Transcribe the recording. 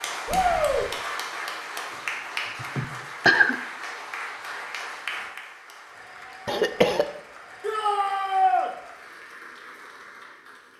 (no speech)